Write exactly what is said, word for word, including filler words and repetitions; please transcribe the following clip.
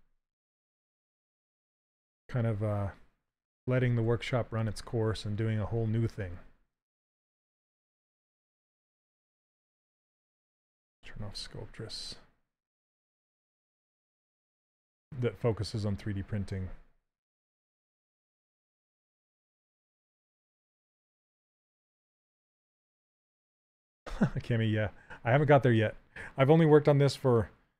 kind of uh, letting the workshop run its course and doing a whole new thing. Turn off Sculptris. That focuses on three D printing. Kimmy, yeah. I haven't got there yet. I've only worked on this for